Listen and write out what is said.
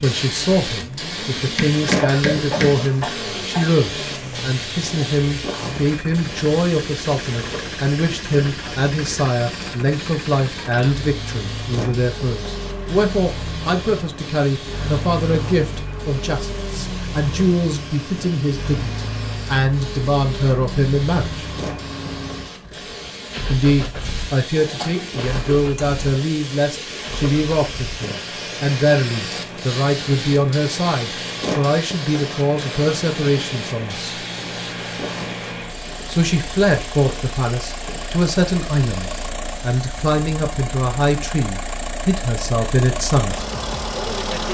When she saw him, with the king standing before him, she rose, and kissing him, gave him joy of the sultanate, and wished him and his sire length of life and victory over their foes. Wherefore I purpose to carry her father a gift of jacinths, and jewels befitting his dignity, and demand her of him in marriage. Indeed, I fear to take thee and go without her leave, lest she leave off with thee, and verily the right would be on her side, for I should be the cause of her separation from us. So she fled forth the palace to a certain island, and climbing up into a high tree, hid herself in its summit.